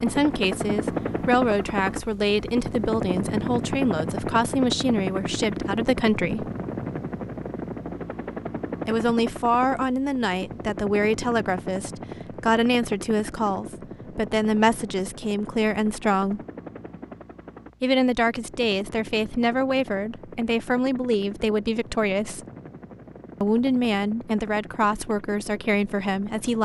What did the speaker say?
In some cases, railroad tracks were laid into the buildings and whole trainloads of costly machinery were shipped out of the country. It was only far on in the night that the weary telegraphist got an answer to his calls, but then the messages came clear and strong. Even in the darkest days, their faith never wavered, and they firmly believed they would be victorious. A wounded man and the Red Cross workers are caring for him as he lies